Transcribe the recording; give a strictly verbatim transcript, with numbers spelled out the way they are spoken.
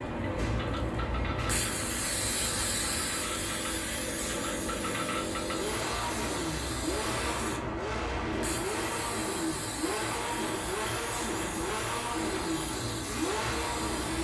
(no speech)